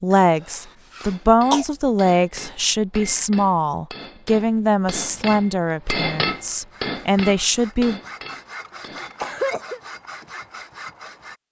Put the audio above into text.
Legs. The bones of the legs should be small, giving them a slender appearance, and they should be